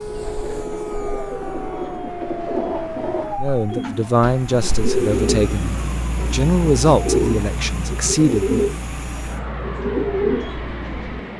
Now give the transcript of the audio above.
Known that the divine justice had overtaken him, the general results of the elections exceeded the